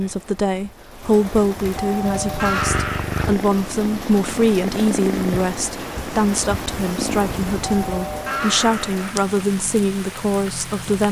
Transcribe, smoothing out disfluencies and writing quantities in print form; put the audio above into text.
of the day hold boldly to him as he passed, and one of them, more free and easy than the rest, danced up to him, striking her timbrel, and shouting rather than singing the chorus of the